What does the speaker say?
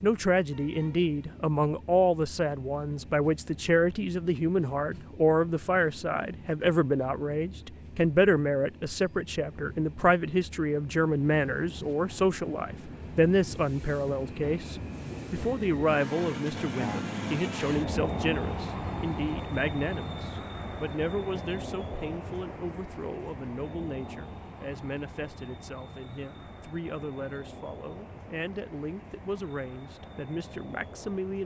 No tragedy, indeed, among all the sad ones by which the charities of the human heart or of the fireside have ever been outraged, can better merit a separate chapter in the private history of German manners or social life than this unparalleled case. Before the arrival of Mr. Wickham he had shown himself generous, indeed magnanimous, but never was there so painful an overthrow of a noble nature as manifested itself in him. 3 other letters followed, and at length it was arranged that Mr. Maximilian